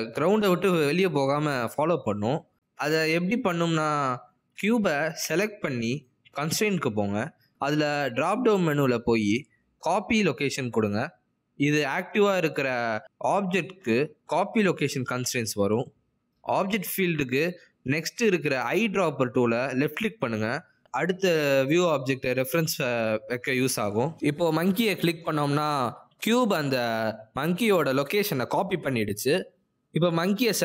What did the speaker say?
கிரவுண்டை விட்டு வெளியே போகாமல் ஃபாலோ பண்ணும். அதை எப்படி பண்ணும்னா, க்யூபை செலக்ட் பண்ணி கன்ஸ்ட்ரெயின்ட்க்கு போங்க. அதில் ட்ராப் டவுன் மெனுவில் போய் காப்பி லொக்கேஷன் கொடுங்க. இது ஆக்டிவாக இருக்கிற ஆப்ஜெக்ட்க்கு காப்பி லொக்கேஷன் கன்ஸ்ட்ரெயின்ஸ் வரும். ஆப்ஜெக்ட் ஃபீல்டுக்கு நெக்ஸ்ட் இருக்கிற ஐ ட்ராப்பர் டூலை லெஃப்ட் கிளிக் பண்ணுங்கள். அடுத்த வியூ ஆப்ஜெக்டை ரெஃபரன்ஸ் வைக்க யூஸ் ஆகும். இப்போது மங்கியை கிளிக் பண்ணோம்னா க்யூப் அந்த மங்கியோட லொக்கேஷனை காப்பி பண்ணிடுச்சு. இப்போ மங்கியை